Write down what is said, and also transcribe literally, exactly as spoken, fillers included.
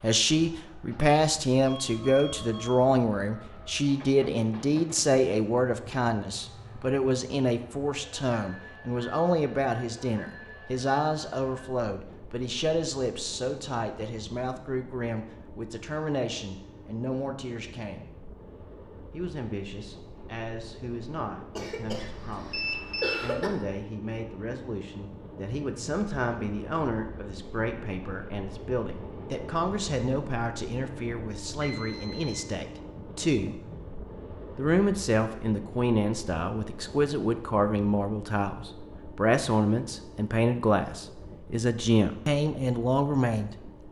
As she repassed him to go to the drawing room, she did indeed say a word of kindness, but it was in a forced tone, and was only about his dinner. His eyes overflowed, but he shut his lips so tight that his mouth grew grim with determination, and no more tears came. He was ambitious, as who is not when it comes to prominence, and one day he made the resolution that he would sometime be the owner of this great paper and its building, that Congress had no power to interfere with slavery in any state. Two, the room itself in the Queen Anne style, with exquisite wood carving, marble tiles, brass ornaments, and painted glass, is a gem, came and long remained